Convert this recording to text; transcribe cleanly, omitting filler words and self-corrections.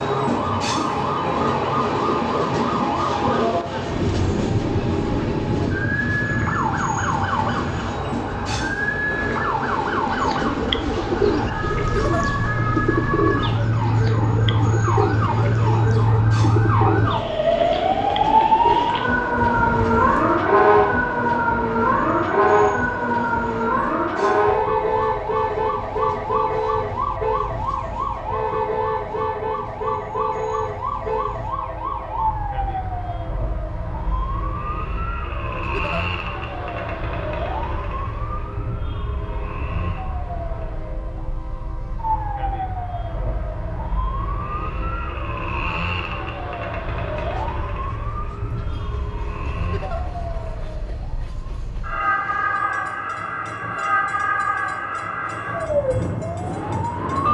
(no speech)